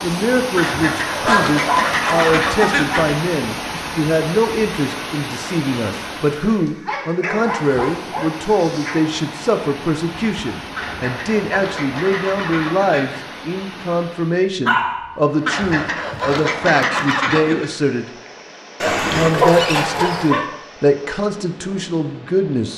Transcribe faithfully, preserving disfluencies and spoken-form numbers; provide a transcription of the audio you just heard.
The miracles which prove it are attested by men who had no interest in deceiving us, but who, on the contrary, were told that they should suffer persecution, and did actually lay down their lives in confirmation of the truth of the facts which they asserted. On that instinctive, that constitutional goodness